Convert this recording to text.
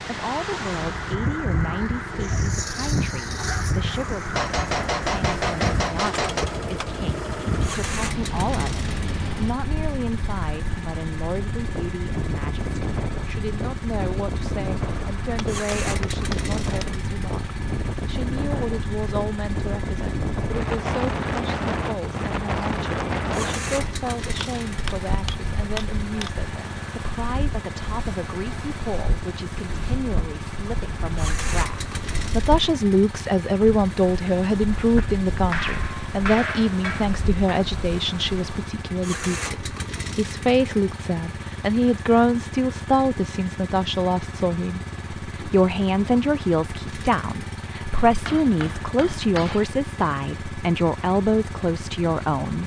Of all the world's 80 or 90 species of pine trees, the sugar pine is king, surpassing all others, not merely in size, but in lordly beauty and majesty. She did not know what to say, and turned away as if she did not hear his remark. She knew what it was all meant to represent, but it was so professionally false and unnatural that she first felt ashamed for the actions and then amused at them. Surprised at the top of a greasy pole, which is continually slipping from one's grasp. Natasha's looks, as everyone told her, had improved in the country, and that evening, thanks to her agitation, she was particularly pretty. His face looked sad, and he had grown still stouter since Natasha last saw him. Your hands and your heels keep down. Press your knees close to your horse's side, and your elbows close to your own.